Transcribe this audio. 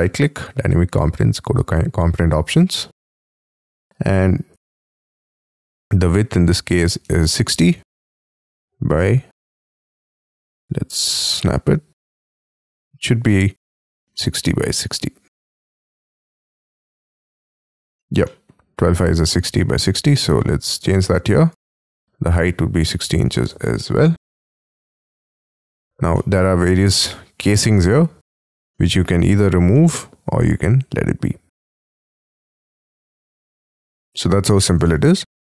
right click, dynamic components, go to component options, and the width in this case is 60 by, let's snap it. It should be 60 by 60. Yep, 12.5 is a 60 by 60. So let's change that here. The height would be 60 inches as well. Now there are various casings here, which you can either remove or you can let it be. So that's how simple it is.